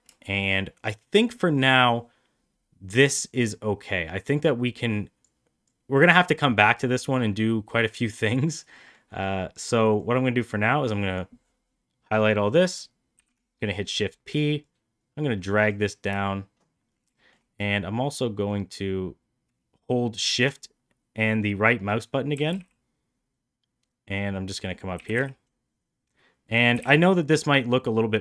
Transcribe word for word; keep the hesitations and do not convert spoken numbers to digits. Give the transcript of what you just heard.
And I think for now, this is okay. I think that we can, we're going to have to come back to this one and do quite a few things. Uh, so what I'm going to do for now is I'm going to highlight all this. I'm going to hit Shift P. I'm going to drag this down. And I'm also going to hold Shift and the right mouse button again. And I'm just going to come up here. And I know that this might look a little bit